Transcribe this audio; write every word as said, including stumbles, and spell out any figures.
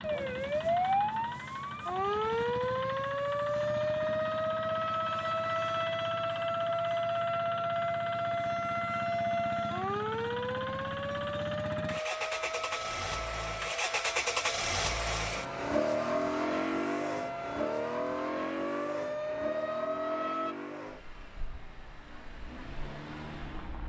(no speech)